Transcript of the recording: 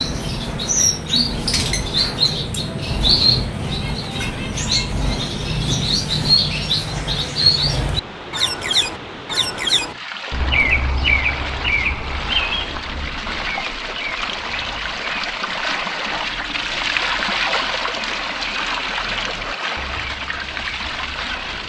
(no speech)